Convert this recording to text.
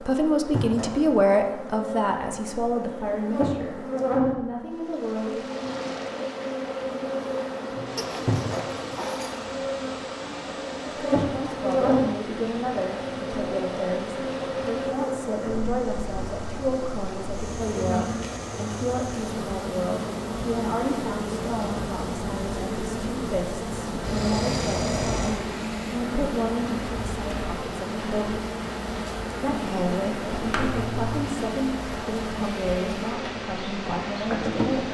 Puffin was beginning to be aware of that as he swallowed the fiery mixture. Nothing in the world. Begin another, said little fairies. They cannot sit and enjoy themselves like two old cronies at the playground and feel at peace in that world. He had already found a stone about the size of his two fists, and another stone, and he put one into the side pockets of the building. That, however, he think that Puffin's second big hunger was not Puffin black and white.